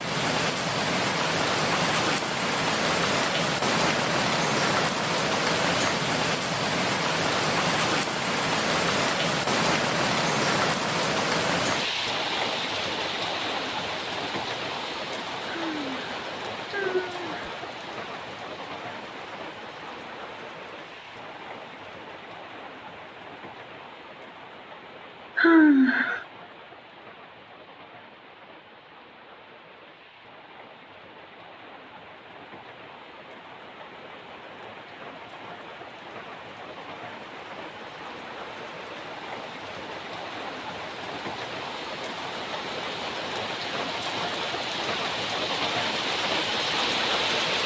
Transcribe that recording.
(no speech)